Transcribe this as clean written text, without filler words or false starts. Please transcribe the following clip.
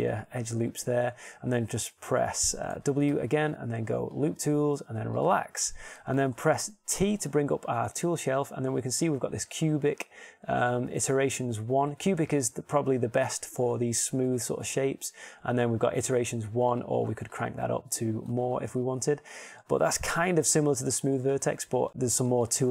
edge loops there, and then just press W again, and then go loop tools, and then relax, and then press T to bring up our tool shelf, and then we can see we've got this cubic iterations 1. Cubic is probably the best for these smooth sort of shapes, and then we've got iterations 1, or we could crank that up to more if we wanted, but that's kind of similar to the smooth vertex, but there's some more tools